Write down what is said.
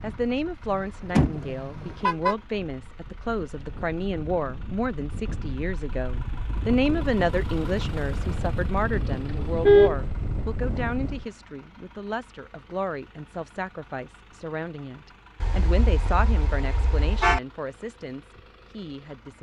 As the name of Florence Nightingale became world famous at the close of the Crimean War more than 60 years ago, the name of another English nurse who suffered martyrdom in the World War will go down into history with the luster of glory and self-sacrifice surrounding it. And when they sought him for an explanation and for assistance, he had disappeared.